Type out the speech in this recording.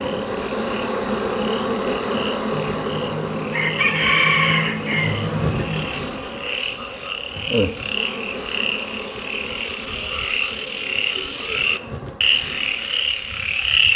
(no speech)